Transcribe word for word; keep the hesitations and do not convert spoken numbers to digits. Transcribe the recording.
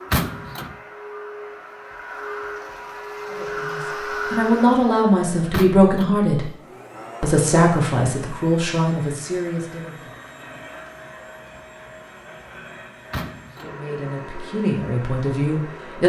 And I will not allow myself to be broken-hearted as a sacrifice at the cruel shrine of a serious dinner. So made in a pecuniary point of view,